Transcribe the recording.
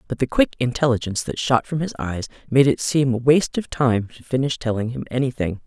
but the quick intelligence that shot from his eyes made it seem a waste of time to finish telling him anything.